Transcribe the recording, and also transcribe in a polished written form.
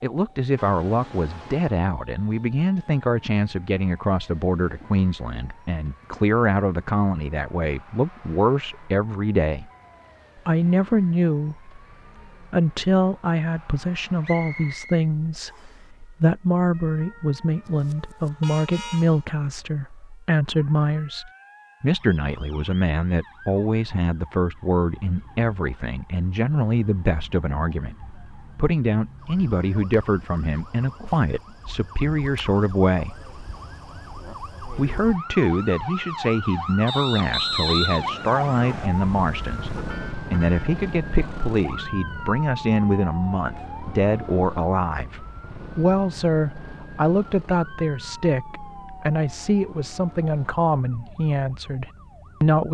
It looked as if our luck was dead out, and we began to think our chance of getting across the border to Queensland and clear out of the colony that way looked worse every day. I never knew, until I had possession of all these things, that Marbury was Maitland of Market Milcaster, answered Myers. Mr. Knightley was a man that always had the first word in everything, and generally the best of an argument, putting down anybody who differed from him in a quiet, superior sort of way. We heard, too, that he should say he'd never rest till he had Starlight and the Marstons, and that if he could get picked police, he'd bring us in within a month, dead or alive. Well, sir, I looked at that there stick, and I see it was something uncommon, he answered. Not